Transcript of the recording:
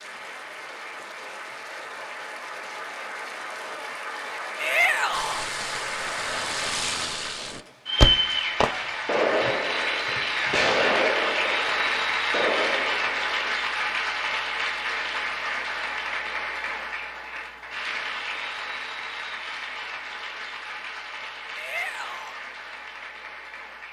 (no speech)